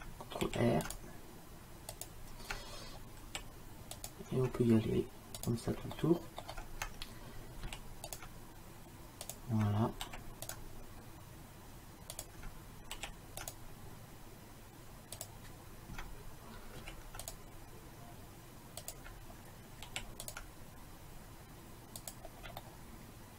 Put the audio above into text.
CTRL R. Et on peut y aller comme ça tout le tour. Voilà.